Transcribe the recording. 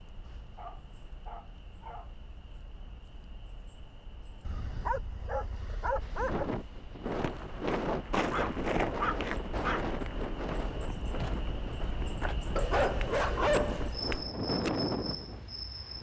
(no speech)